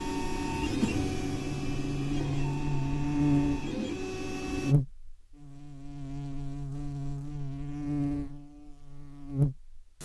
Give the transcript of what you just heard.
(no speech)